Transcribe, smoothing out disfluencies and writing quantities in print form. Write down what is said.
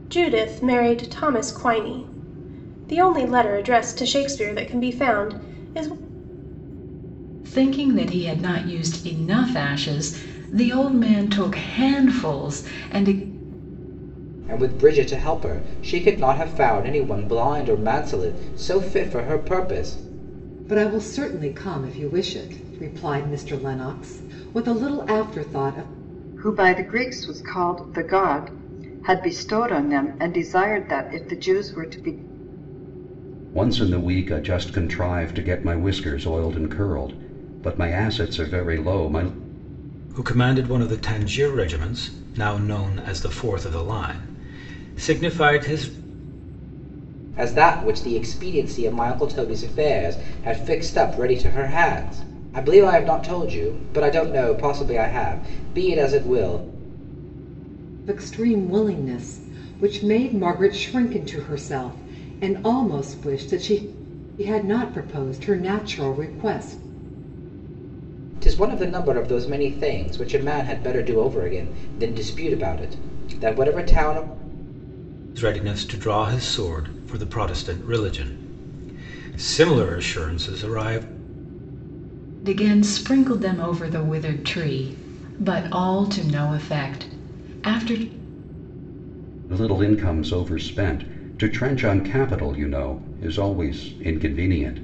Judith married Thomas Quiney. The only letter addressed to Shakespeare that can be found is... Thinking that he had not used enough ashes, the old man took handfuls and with Bridget to help her, she could not have found anyone blind or mansolid so fit for her purpose. But I will certainly come if you wish it, replied Mr. Lennox, with a little afterthought of who by the Greeks was called the god, had bestowed on them, and desired that if the Jews were to be... Once in the week I just contrive to get my whiskers oiled and curled, but my assets are very low. Who commanded one of the Tangier regiments, now known as the 4th of the line, signified his... as that which the expediency of my Uncle Toby's affairs had fixed up ready to her hands. I believe I have not told you, but I don't know, possibly I have, be it as it will. Extreme willingness, which made Margaret shrink into herself, and almost wished that she had not proposed her natural request. 'Tis one of the number of those many things which a man had better do over again than dispute about it, that whatever town of... his readiness to draw his sword for the Protestant religion. Similar assurances arrived. Again sprinkled them over the withered tree, but all to no effect. After the little income's overspent, to trench on capital, you know, is always inconvenient.